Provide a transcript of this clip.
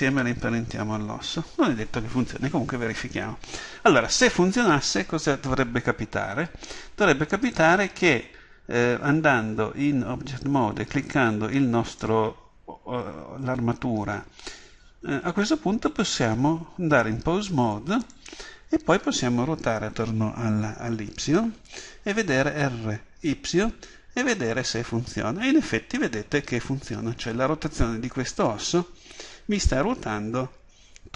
insieme le imparentiamo all'osso. Non è detto che funzioni, comunque verifichiamo. Allora, se funzionasse, cosa dovrebbe capitare? Dovrebbe capitare che andando in Object Mode e cliccando l'armatura, a questo punto possiamo andare in Pose Mode e poi possiamo ruotare attorno all'Y e vedere RY e vedere se funziona. E in effetti vedete che funziona, cioè la rotazione di questo osso mi sta ruotando